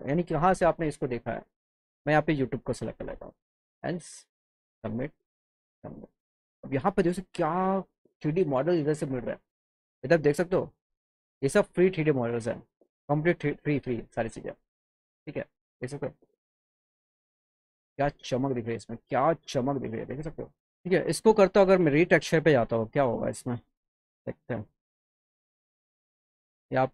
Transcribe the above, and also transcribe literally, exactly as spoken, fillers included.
यानी कि कहाँ से आपने इसको देखा है। मैं यहाँ पे यूट्यूब को सेलेक्ट कर लेता हूँ एंड सबमिट सबमिट। अब यहाँ पर देखो क्या थ्री डी मॉडल इधर से मिल रहा है, इधर देख सकते हो ये सब फ्री थ्री डी मॉडल्स हैं, कंप्लीट फ्री फ्री सारी चीज़ें, ठीक है। देख सकते हो क्या चमक दिख रही है इसमें, क्या चमक दिख रही है, देख सकते हो, ठीक है। इसको करता हूँ, अगर मैं रीटेक्सचर पे जाता हूँ क्या होगा इसमें देखते हैं। यहाँ